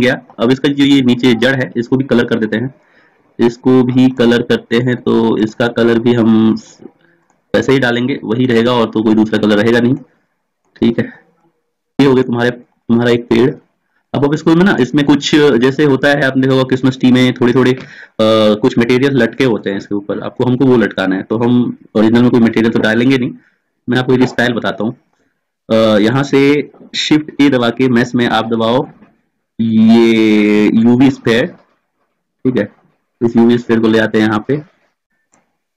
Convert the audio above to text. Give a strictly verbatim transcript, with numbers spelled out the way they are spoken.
गया। अब इसका जो ये नीचे जड़ है इसको भी कलर कर देते हैं, इसको भी कलर करते हैं। तो इसका कलर भी हम वैसे ही डालेंगे, वही रहेगा और तो कोई दूसरा कलर रहेगा नहीं। ठीक है, ये हो गया तुम्हारे तुम्हारा एक पेड़। अब अब इसको में ना इसमें कुछ जैसे होता है, आपने देखा होगा क्रिसमस ट्री में थोड़े थोड़े आ, कुछ मटेरियल लटके होते हैं इसके ऊपर, आपको हमको वो लटकाना है। तो हम ओरिजिनल में कोई मटेरियल तो डालेंगे नहीं, मैं आपको ये स्टाइल बताता हूँ। यहाँ से शिफ्ट ए दबा के मैश में आप दबाओ ये यूवी स्फेयर। ठीक है, इस यूवी स्फेयर को ले आते हैं यहाँ पे,